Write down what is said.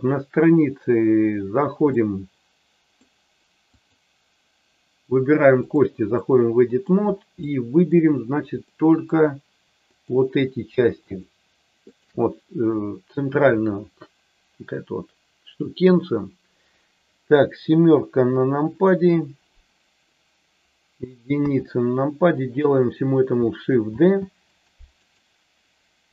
На странице заходим, выбираем кости, заходим в Edit Mode и выберем, значит, только вот эти части. Вот центральную вот эту вот штукенцию. Так, 7 на нампаде, единица на нампаде, делаем всему этому Shift D.